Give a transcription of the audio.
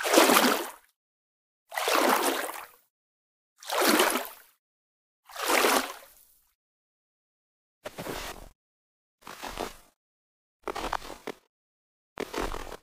(no speech)